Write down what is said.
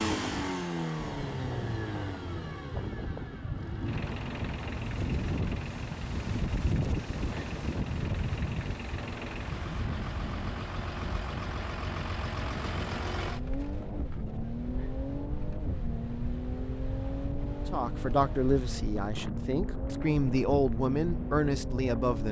Talk for Dr. Livesey, I should think, screamed the old woman earnestly above them.